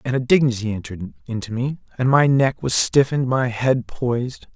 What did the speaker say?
and a dignity entered into me, and my neck was stiffened, my head poised.